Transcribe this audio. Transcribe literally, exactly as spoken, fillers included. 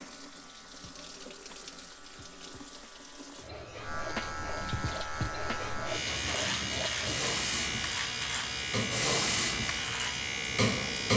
(no speech)